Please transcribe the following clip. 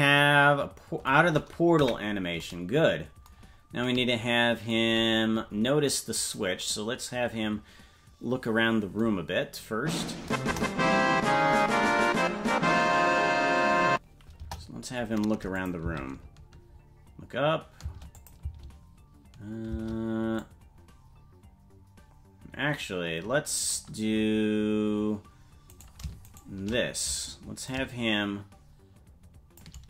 have out of the portal animation. Good. Now we need to have him notice the switch. So let's have him look around the room a bit first. So let's have him look around the room. Look up. Actually, let's do this. Let's have him